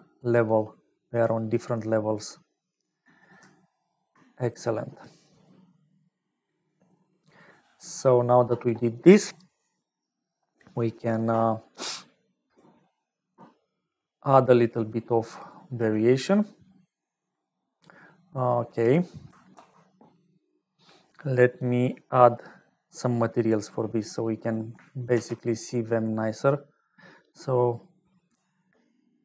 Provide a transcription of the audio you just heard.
level. They are on different levels. Excellent. So now that we did this, we can add a little bit of variation. Okay, let me add some materials for this so we can basically see them nicer. So